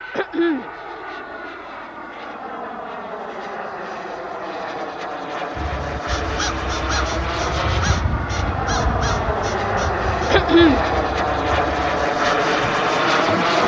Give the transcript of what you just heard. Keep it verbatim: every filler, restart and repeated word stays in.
(no speech)